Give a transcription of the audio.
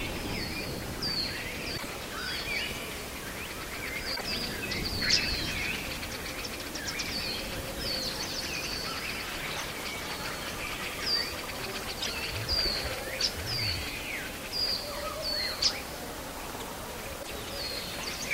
(no speech)